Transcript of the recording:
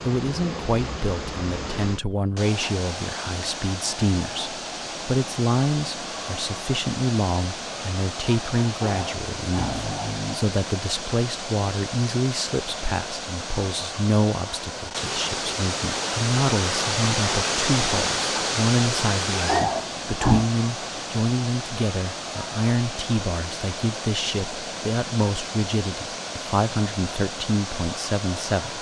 though it isn't quite built on the 10-to-1 ratio of your high-speed steamers, but its lines are sufficiently long and they're tapering gradually enough so that the displaced water easily slips past and poses no obstacle to the ship's movement. The Nautilus is made up of 2 hulls, one inside the other. Between them, joining them together, are iron T-bars that give this ship the utmost rigidity. 513.77